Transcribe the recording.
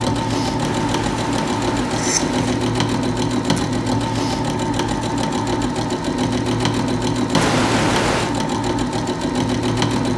(no speech)